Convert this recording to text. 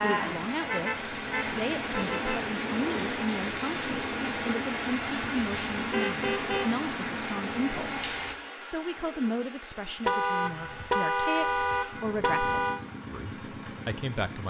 is long at work, today it can be present only in the unconscious and is an empty, emotionless memory, not as a strong impulse. So we call the mode of expression of the dream work the archaic or regressive. I came back to